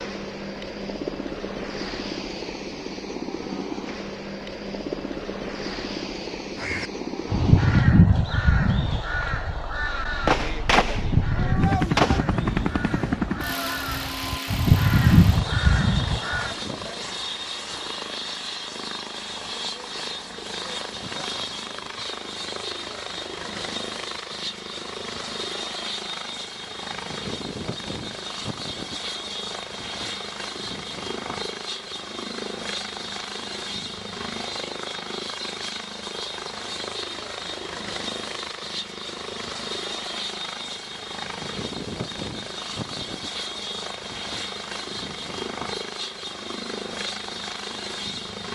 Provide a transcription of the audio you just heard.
(no speech)